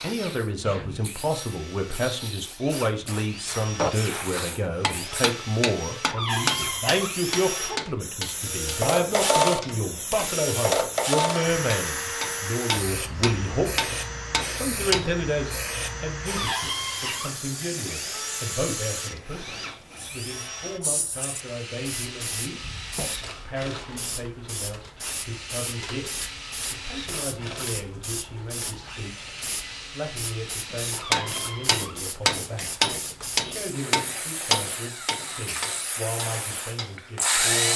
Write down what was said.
Any other result was impossible, where passengers always leave some dirt where they go and take more than needed. Thank you for your compliment, Mr. Beaver. I have not forgotten your buffalo hunt, your merman, nor your woolly horse. Some superintendents have witnessed at something genuine, and both out for the prison. Within 4 months after I gave him a brief, Paris newspapers announced his sudden death. The patronising air with which he made his speech, slapping me at the same time familiarly upon the back, showed him an extreme childhood, while my descendants did